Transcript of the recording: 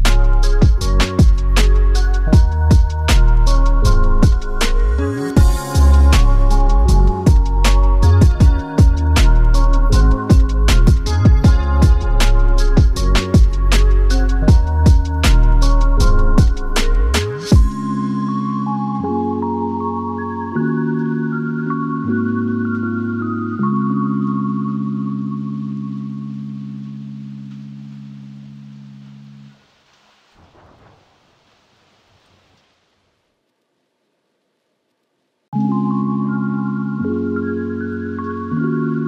(no speech)